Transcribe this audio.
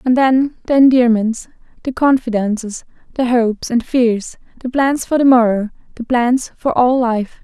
And then the endearments, the confidences, the hopes and fears, the plans for the morrow, the plans for all life.